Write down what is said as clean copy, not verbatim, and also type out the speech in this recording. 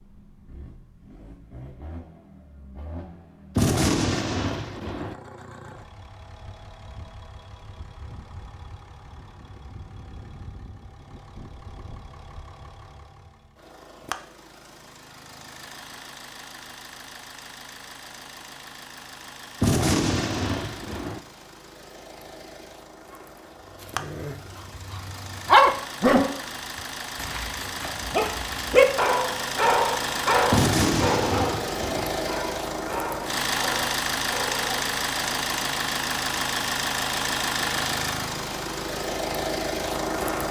(no speech)